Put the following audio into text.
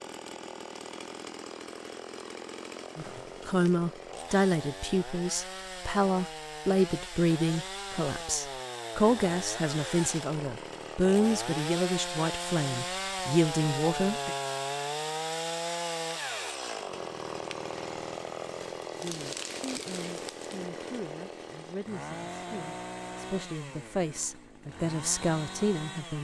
Coma, dilated pupils, pallor, laboured breathing, collapse. Coal gas has an offensive odour, burns with a yellowish-white flame, yielding water. Redness of the skin, especially of the face, like that of Scarlatina, have been